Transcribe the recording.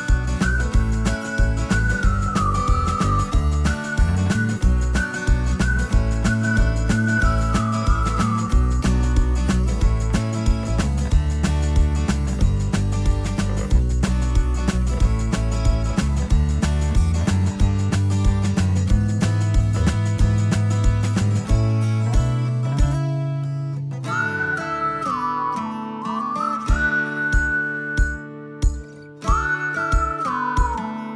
(no speech)